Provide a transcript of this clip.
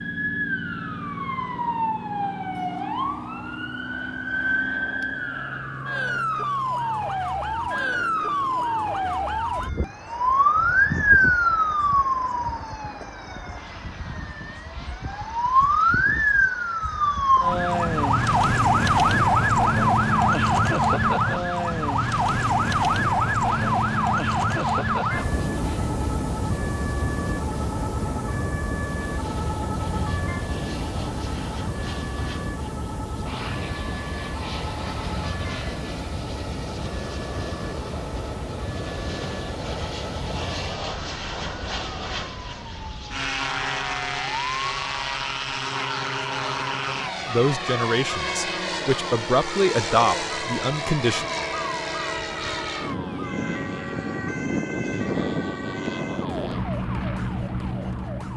Those generations which abruptly adopt the unconditional.